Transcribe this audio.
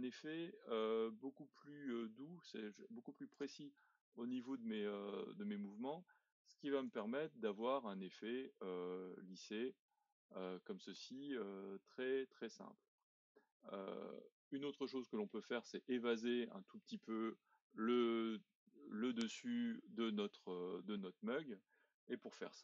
effet beaucoup plus doux, beaucoup plus précis au niveau de mes mouvements, ce qui va me permettre d'avoir un effet lissé comme ceci, très très simple. Une autre chose que l'on peut faire, c'est évaser un tout petit peu le dessus de notre mug, et pour faire ça,